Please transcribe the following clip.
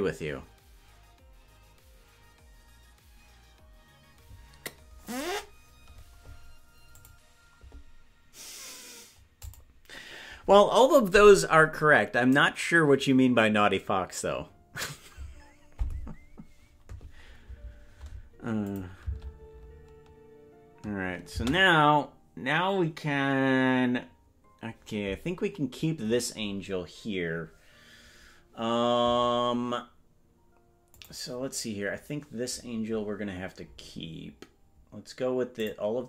with you. Well, all of those are correct. I'm not sure what you mean by naughty fox, though. Alright, so now we can... Okay, I think we can keep this angel here. So let's see here. I think this angel we're going to have to keep. Let's go with all of